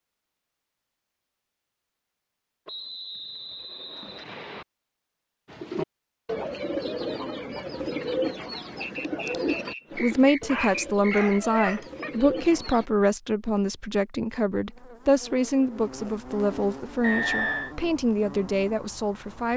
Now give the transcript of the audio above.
was made to catch the lumberman's eye. The bookcase proper rested upon this projecting cupboard, thus raising the books above the level of the furniture. Painting the other day that was sold for $5